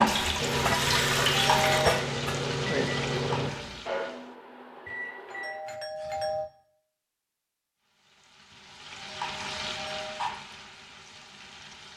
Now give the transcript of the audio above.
(no speech)